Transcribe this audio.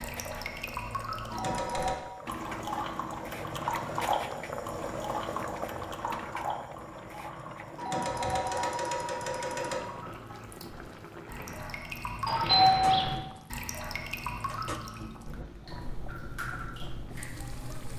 (no speech)